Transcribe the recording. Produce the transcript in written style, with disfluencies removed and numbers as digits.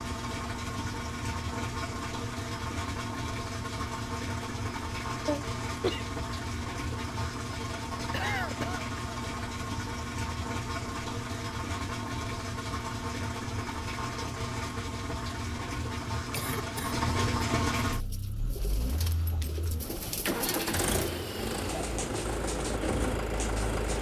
(no speech)